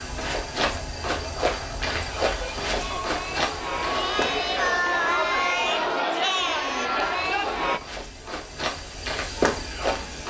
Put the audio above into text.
(no speech)